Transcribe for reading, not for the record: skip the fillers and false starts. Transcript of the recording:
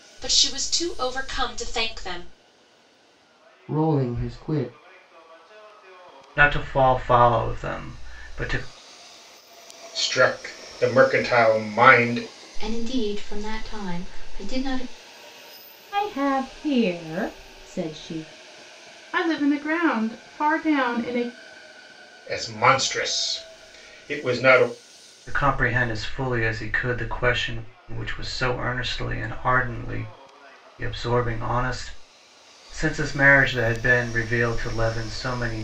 but she was too overcome to thank them. Rolling his quid. Not to fall foul of them, but to struck the mercantile mind. And indeed, from that time, I did not... I have here, said she. I live in the ground, far down in a... As monstrous. It was not a... To comprehend as fully as he could the question which was so earnestly and ardently absorbing honest, since this marriage that had been revealed to Levin so many